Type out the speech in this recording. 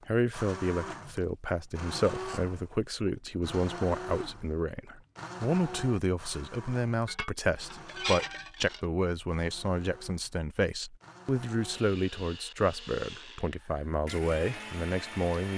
Harry felt the electric field pass to himself, and with a quick salute, he was once more out in the rain. One or two of the officers opened their mouths to protest, but checked their words when they saw Jackson's stern face. He withdrew slowly towards Strasbourg, 25 miles away, and the next morning